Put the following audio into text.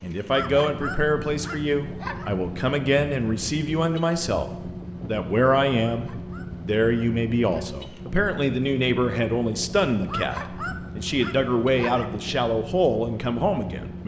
And if I go and prepare a place for you, I will come again and receive you unto myself, that where I am, there you may be also. Apparently the new neighbor had only stunned the cat, and she had dug her way out of the shallow hole and come home again.